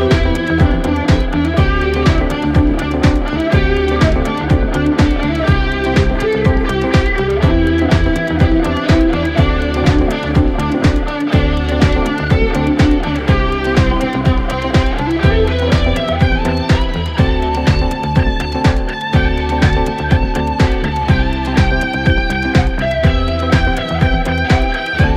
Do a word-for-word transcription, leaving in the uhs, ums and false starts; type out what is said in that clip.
(no speech)